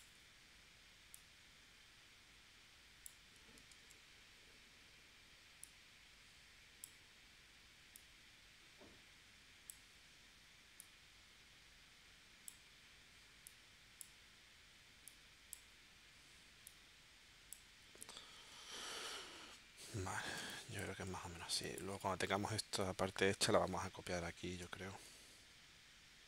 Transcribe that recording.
Vale, yo creo que es más o menos así. Luego cuando tengamos esta parte hecha la vamos a copiar aquí, yo creo.